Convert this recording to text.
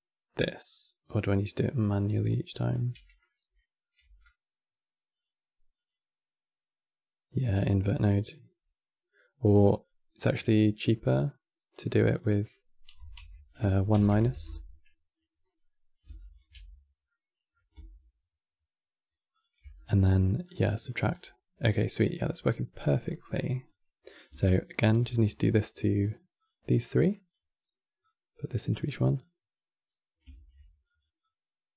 this? Or do I need to do it manually each time? Yeah, invert node. Or it's actually cheaper to do it with 1-. And then, yeah, subtract. Okay, sweet. Yeah, that's working perfectly. So again, just need to do this to these 3. Put this into each one.